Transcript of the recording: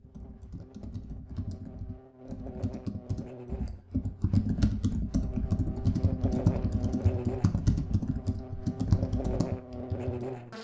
(no speech)